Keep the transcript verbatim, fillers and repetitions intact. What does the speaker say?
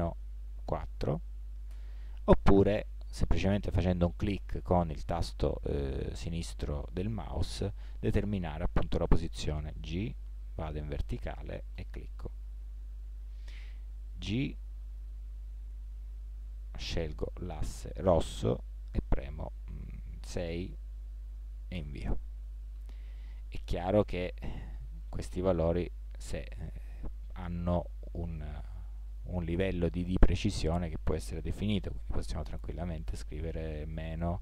quattro, oppure semplicemente facendo un clic con il tasto eh, sinistro del mouse determinare appunto la posizione G, vado in verticale e clicco G, scelgo l'asse rosso e premo mh, sei e invio. È chiaro che questi valori se eh, hanno un un livello di, di precisione che può essere definito, quindi possiamo tranquillamente scrivere meno